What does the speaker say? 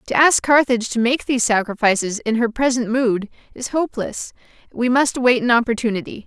To ask Carthage to make these sacrifices in her present mood is hopeless. We must await an opportunity.